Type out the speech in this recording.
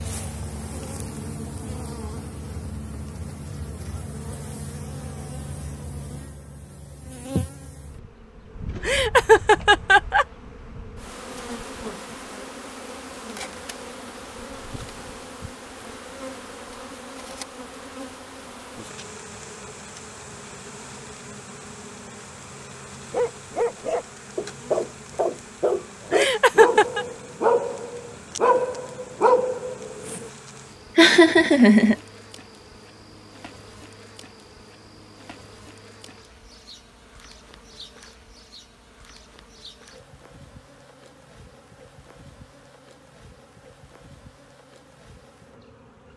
(no speech)